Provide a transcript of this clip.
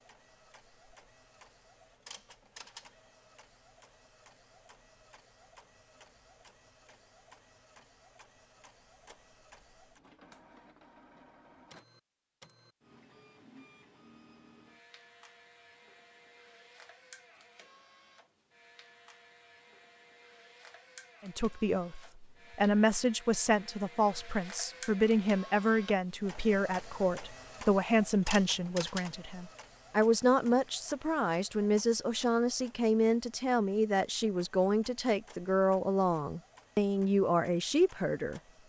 And took the oath, and a message was sent to the false prince, forbidding him ever again to appear at court, though a handsome pension was granted him. I was not much surprised when Mrs. O'Shaughnessy came in to tell me that she was going to take the girl along, saying, "You are a sheep herder."